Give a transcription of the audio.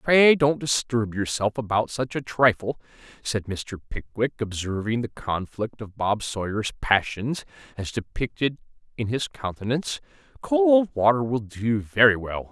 "Pray don't disturb yourself about such a trifle," said Mr. Pickwick, observing the conflict of Bob Sawyer's passions as depicted in his countenance. "Cold water will do very well.